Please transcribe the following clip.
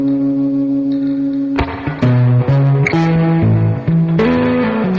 (no speech)